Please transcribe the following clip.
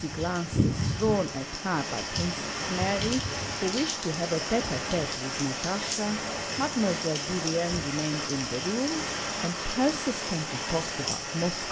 glasses thrown at her by Princess Mary, who wished to have a tete-a-tete with Natasha. Mademoiselle Bourienne remained in the room and persistently talked about Moscow.